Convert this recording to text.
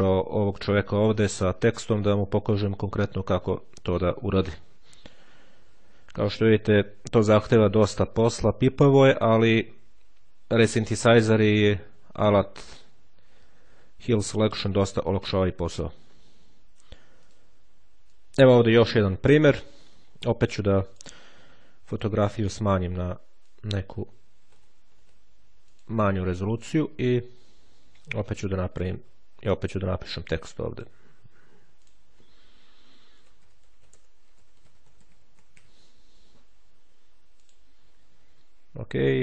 ovog čovjeka ovdje sa tekstom da mu pokažem konkretno kako to da uradi. Kao što vidite, to zahtjeva dosta posla, pipavo je, ali resynthesizer i alat Hill Selection dosta olakšava posao. Evo ovdje još jedan primjer. Opet ću da fotografiju smanjim na neku manju rezoluciju i opet ću da napišem tekst ovdje. Ok.